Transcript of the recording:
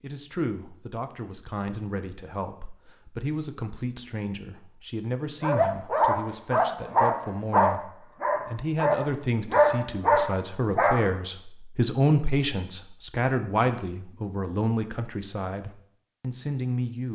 It is true, the doctor was kind and ready to help, but he was a complete stranger. She had never seen him till he was fetched that dreadful morning, and he had other things to see to besides her affairs, his own patients scattered widely over a lonely countryside, and sending me you.